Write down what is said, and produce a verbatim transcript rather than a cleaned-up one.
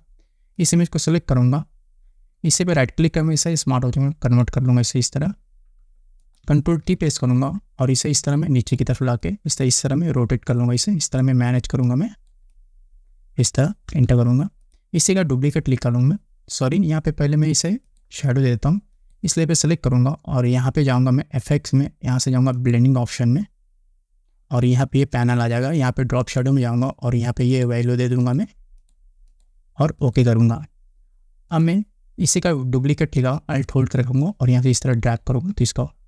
इस इमेज को सेलेक्ट करूँगा, इसे पे राइट क्लिक करके इसे स्मार्ट ऑब्जेक्ट में कन्वर्ट कर लूँगा। इसे इस तरह कंट्रोल टी प्रेस करूँगा और इसे इस तरह मैं नीचे की तरफ ला के इस तरह इस तरह में रोटेट कर लूँगा। इसे इस तरह में मैनेज करूँगा, मैं इस तरह एंटर करूँगा। इसी का डुप्लीकेट क्लिक कर लूँगा, सॉरी यहाँ पे पहले मैं इसे शेडो दे देता हूँ, इसलिए पे सेलेक्ट करूँगा और यहाँ पे जाऊँगा मैं एफेक्ट्स में, यहाँ से जाऊँगा ब्लेंडिंग ऑप्शन में और यहाँ पे ये पैनल आ जाएगा। यहाँ पे ड्रॉप शेडो में जाऊँगा और यहाँ पे ये वैल्यू दे दूँगा मैं और ओके करूँगा। अब मैं इसी का डुप्लीकेट ठीक है अल्ट होल्ड कर रखूँगा और यहाँ से इस तरह ड्रैग करूँगा तो इसका